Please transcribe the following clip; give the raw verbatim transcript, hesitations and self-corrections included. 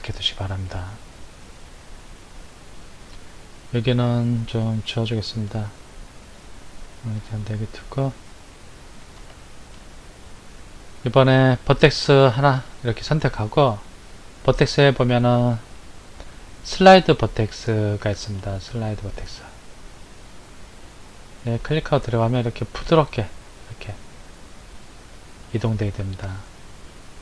이렇게 두시 바랍니다. 여기는 좀 지워주겠습니다. 이렇게 네 개 두고 이번에 버텍스 하나 이렇게 선택하고 버텍스에 보면은 슬라이드 버텍스가 있습니다. 슬라이드 버텍스. 네, 클릭하고 들어가면 이렇게 부드럽게 이렇게 이동되게 됩니다.